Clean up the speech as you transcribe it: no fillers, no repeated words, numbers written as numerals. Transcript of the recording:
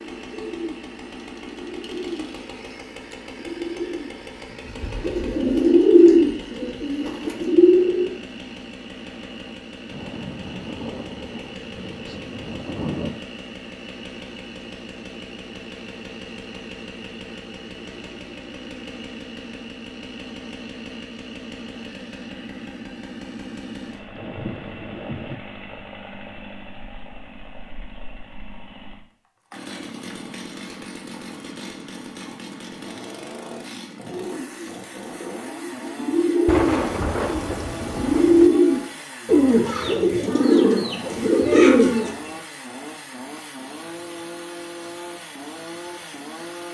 (no speech)